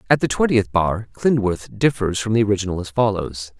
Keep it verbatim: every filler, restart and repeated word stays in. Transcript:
At the twentieth bar, Klindworth differs from the original as follows.